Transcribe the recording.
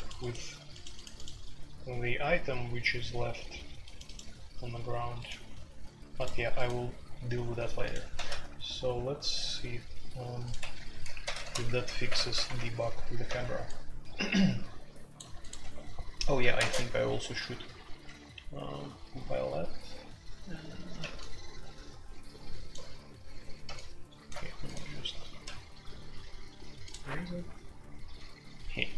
with the item which is left on the ground. But yeah, I will deal with that later. So let's see if that fixes the bug with the camera. Oh yeah, I think I also should compile that. Okay, let me just raise it. Hey.